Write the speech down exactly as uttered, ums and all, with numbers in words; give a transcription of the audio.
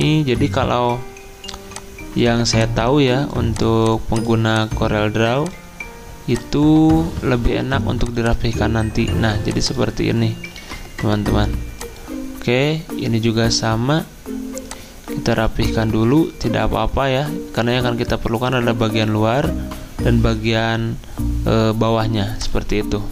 ini. Jadi kalau yang saya tahu ya, untuk pengguna CorelDRAW itu lebih enak untuk dirapikan nanti. Nah, jadi seperti ini teman-teman. Oke, ini juga sama, kita rapihkan dulu, tidak apa-apa ya, karena yang akan kita perlukan adalah bagian luar dan bagian e, bawahnya, seperti itu.